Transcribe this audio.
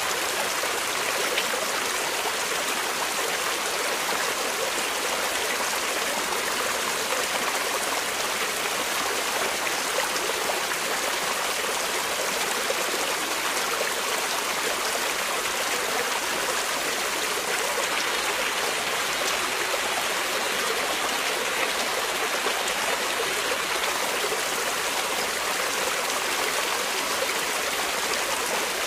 (no speech)